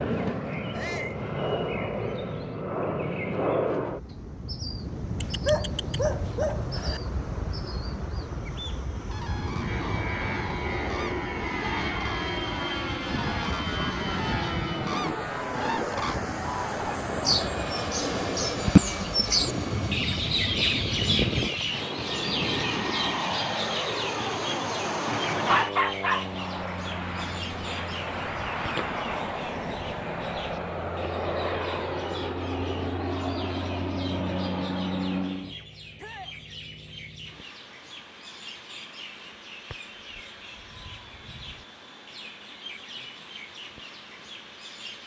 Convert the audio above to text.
(no speech)